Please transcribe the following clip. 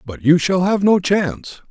but you shall have no chance.